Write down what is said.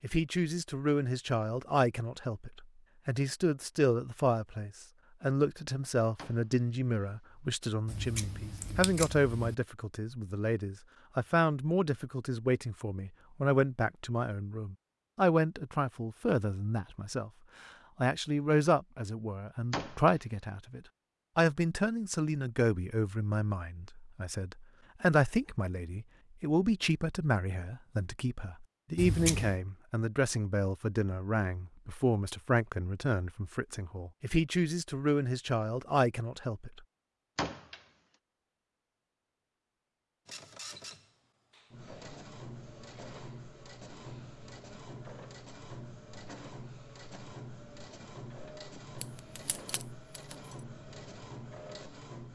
If he chooses to ruin his child, I cannot help it." And he stood still at the fireplace, and looked at himself in a dingy mirror which stood on the chimney-piece. Having got over my difficulties with the ladies, I found more difficulties waiting for me when I went back to my own room. I went a trifle further than that myself. I actually rose up, as it were, and tried to get out of it. "I have been turning Selina Goby over in my mind," I said, "and I think, my lady, it will be cheaper to marry her than to keep her." The evening came, and the dressing bell for dinner rang before Mr. Franklin returned from Fritzing-Hall. If he chooses to ruin his child, I cannot help it.